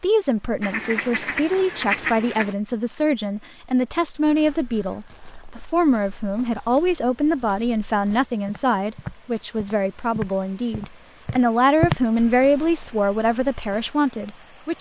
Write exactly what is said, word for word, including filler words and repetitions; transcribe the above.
These impertinences were speedily checked by the evidence of the surgeon and the testimony of the beadle, the former of whom had always opened the body and found nothing inside, which was very probable indeed, and the latter of whom invariably swore whatever the parish wanted, which